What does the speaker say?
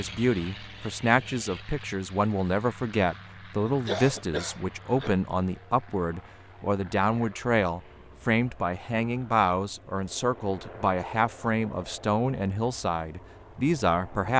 beauty, for snatches of pictures one will never forget, the little vistas which open on the upward or the downward trail, framed by hanging boughs or encircled by a half frame of stone and hillside. These are, perhaps,